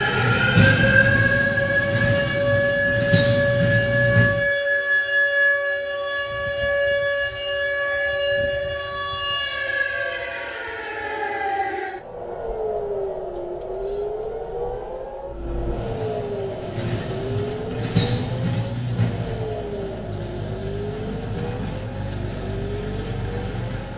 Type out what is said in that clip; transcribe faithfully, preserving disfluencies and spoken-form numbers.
(no speech)